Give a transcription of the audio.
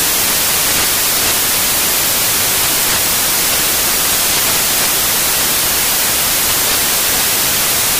(no speech)